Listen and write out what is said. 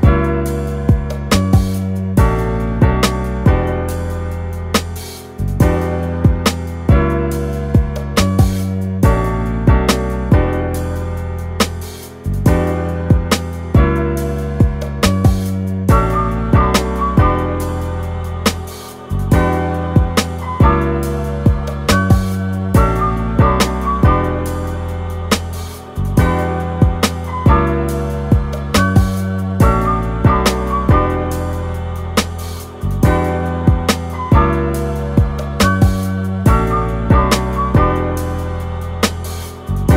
(no speech)